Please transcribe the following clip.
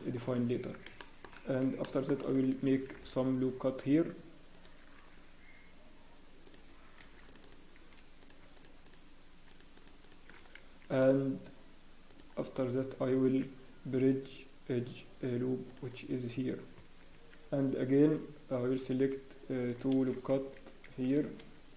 define later. And after that I will make some loop cut here. And after that I will bridge edge loop which is here. And again I will select 2 loop cut here